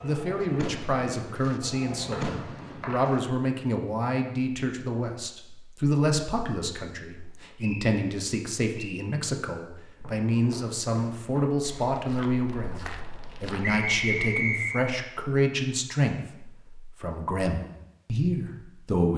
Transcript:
With a fairly rich prize of currency and silver, the robbers were making a wide detour to the west, through the less populous country, intending to seek safety in Mexico by means of some fordable spot on the Rio Grande. Every night she had taken fresh courage and strength from Graham. Here, though